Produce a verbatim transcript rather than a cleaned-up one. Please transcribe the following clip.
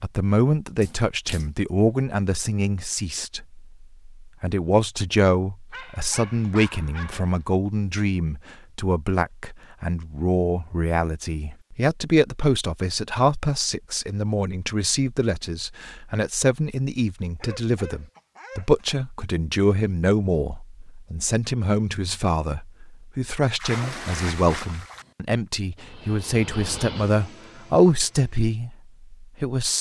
At the moment that they touched him, the organ and the singing ceased, and it was to Joe a sudden wakening from a golden dream to a black and raw reality. He had to be at the post office at half past six in the morning to receive the letters, and at seven in the evening to deliver them. The butcher could endure him no more, and sent him home to his father, who thrashed him as his welcome. And empty, he would say to his stepmother, "Oh, Steppy, it was